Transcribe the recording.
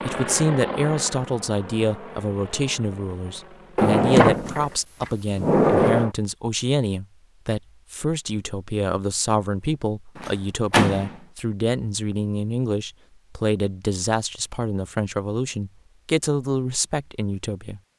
It would seem that Aristotle's idea of a rotation of rulers, an idea that props up again in Harrington's Oceania, that first utopia of the sovereign people, a utopia that, through Danton's reading in English, played a disastrous part in the French Revolution, gets a little respect in Utopia.